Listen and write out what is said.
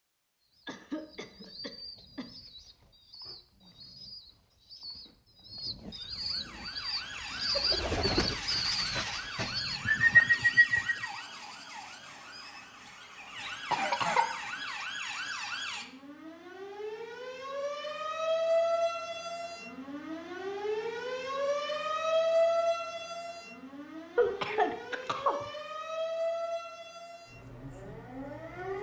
(no speech)